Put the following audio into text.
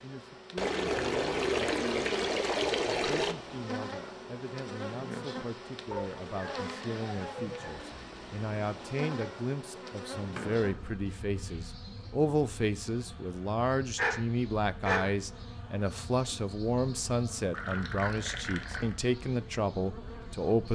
In the seclusion females are evidently not so particular about concealing their features, and I obtained a glimpse of some very pretty faces. Oval faces with large, dreamy black eyes and a flush of warm sunset on brownish cheeks, and taken the trouble to open